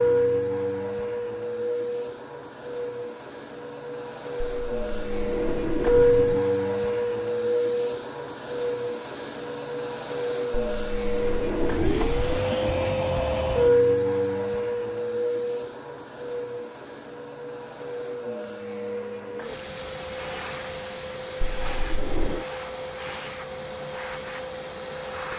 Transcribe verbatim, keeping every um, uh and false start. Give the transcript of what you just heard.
(no speech)